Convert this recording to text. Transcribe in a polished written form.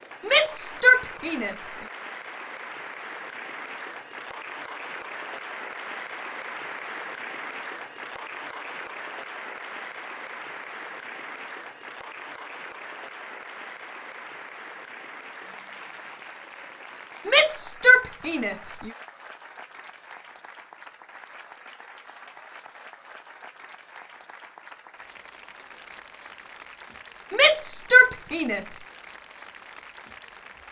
Mr. Penis! Mr. Penis! Mr. Penis!